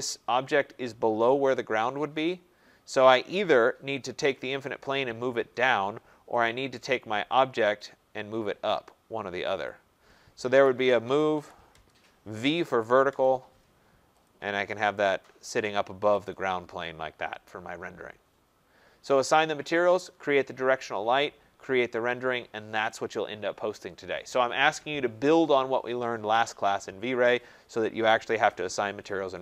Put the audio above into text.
this object is below where the ground would be. So I either need to take the infinite plane and move it down, or I need to take my object and move it up, one or the other. So there would be a move, V for vertical, and I can have that sitting up above the ground plane like that for my rendering. So assign the materials, create the directional light, create the rendering, and that's what you'll end up posting today. So I'm asking you to build on what we learned last class in V-Ray so that you actually have to assign materials and